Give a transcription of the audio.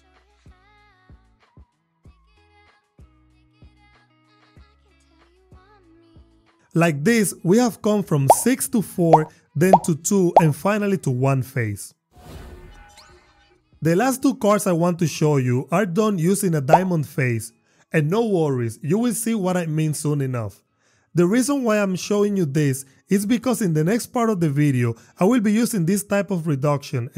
Like this, we have come from 6 to 4, then to 2, and finally to 1 phase. The last 2 cards I want to show you are done using a diamond phase, and no worries, you will see what I mean soon enough. The reason why I'm showing you this is because in the next part of the video, I will be using this type of reduction